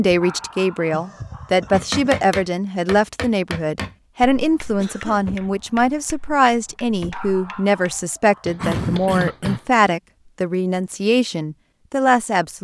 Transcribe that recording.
day reached Gabriel that Bathsheba Everton had left the neighborhood had an influence upon him which might have surprised any who never suspected that the more emphatic the renunciation, the less absolute